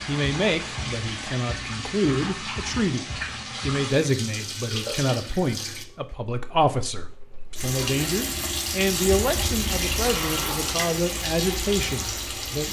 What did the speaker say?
He may make, but he cannot conclude, a treaty. He may designate, but he cannot appoint a public officer. External danger, and the election of the president is a cause of agitation, but